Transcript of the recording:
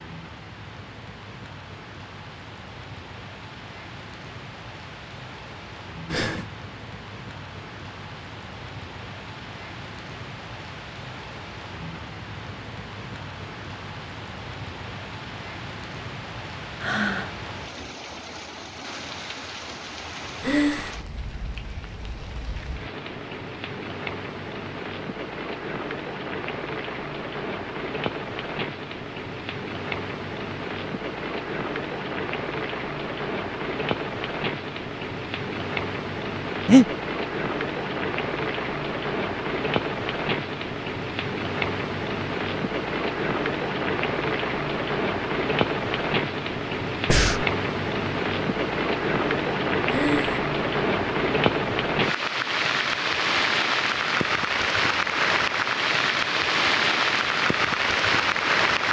(no speech)